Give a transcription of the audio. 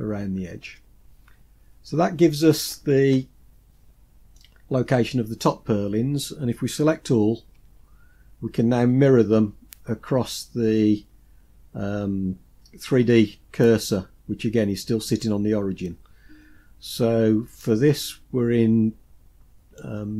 around the edge. So that gives us the location of the top purlins, and if we select all, we can now mirror them across the 3D cursor, which again is still sitting on the origin. So for this we're in